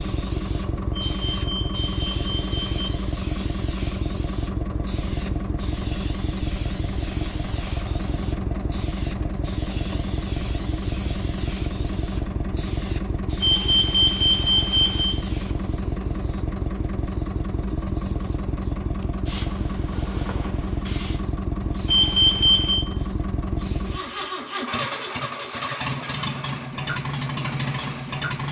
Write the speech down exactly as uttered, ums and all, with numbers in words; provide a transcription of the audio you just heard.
(no speech)